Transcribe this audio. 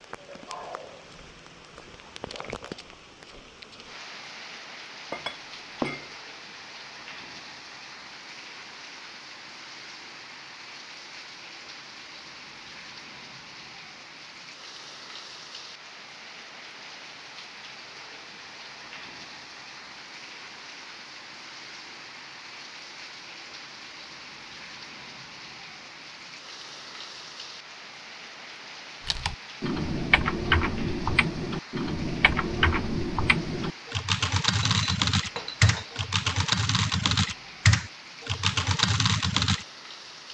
(no speech)